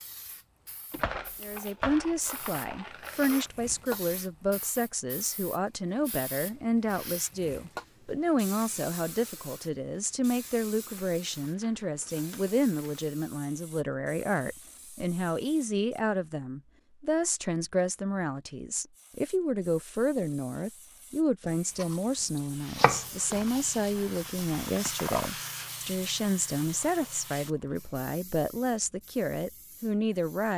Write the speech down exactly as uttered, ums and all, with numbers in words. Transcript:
There is a plenteous supply, furnished by scribblers of both sexes who ought to know better and doubtless do, but knowing also how difficult it is to make their lucubrations interesting within the legitimate lines of literary art, and how easy out of them, thus transgress the moralities. If you were to go further north, you would find still more snow and ice, the same I saw you looking at yesterday. Mister Shenstone is satisfied with the reply, but less the curate, who neither rides